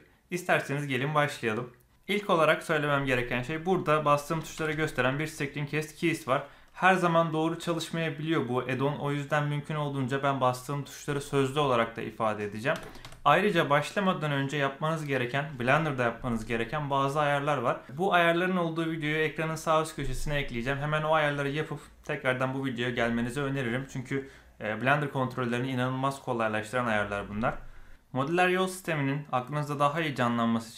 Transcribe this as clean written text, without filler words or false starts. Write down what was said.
İsterseniz gelin başlayalım. İlk olarak söylemem gereken şey, burada bastığım tuşları gösteren bir Screencast Keys var. Her zaman doğru çalışmayabiliyor bu add-on. O yüzden mümkün olduğunca ben bastığım tuşları sözlü olarak da ifade edeceğim. Ayrıca başlamadan önce yapmanız gereken, Blender'da yapmanız gereken bazı ayarlar var. Bu ayarların olduğu videoyu ekranın sağ üst köşesine ekleyeceğim. Hemen o ayarları yapıp tekrardan bu videoya gelmenizi öneririm. Çünkü Blender kontrollerini inanılmaz kolaylaştıran ayarlar bunlar. Modüler yol sisteminin aklınızda daha iyi canlanması